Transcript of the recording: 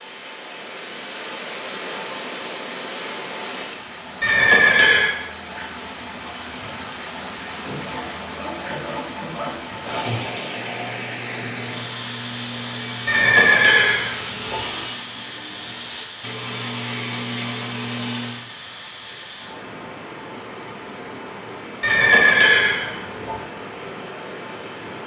(no speech)